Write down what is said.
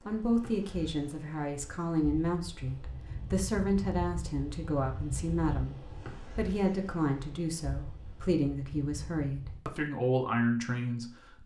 On both the occasions of Harry's calling in Mount Street, the servant had asked him to go up and see Madame, but he had declined to do so, pleading that he was hurried. Figuring old iron trains,